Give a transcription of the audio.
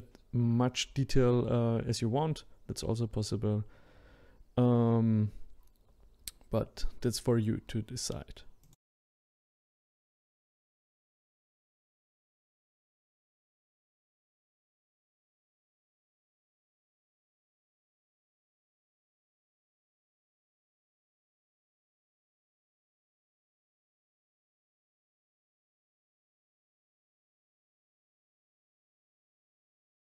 much detail as you want. That's also possible. But that's for you to decide.